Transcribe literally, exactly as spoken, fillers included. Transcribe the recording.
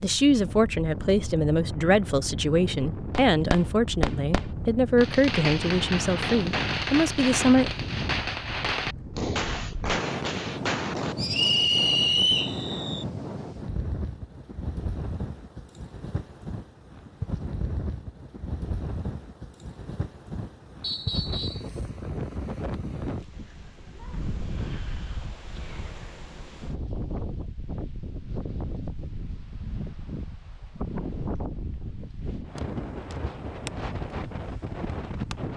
The shoes of fortune had placed him in the most dreadful situation, and, unfortunately, it never occurred to him to wish himself free. It must be the summer...